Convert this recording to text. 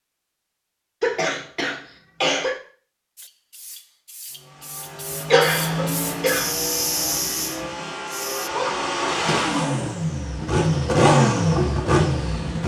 (no speech)